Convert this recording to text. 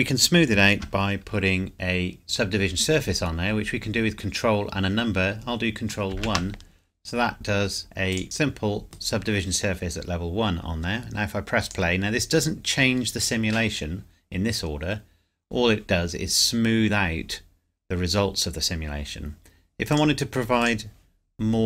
We can smooth it out by putting a subdivision surface on there, which we can do with Control and a number. I'll do Control 1. So that does a simple subdivision surface at level 1 on there. Now if I press play, now this doesn't change the simulation in this order. All it does is smooth out the results of the simulation. If I wanted to provide more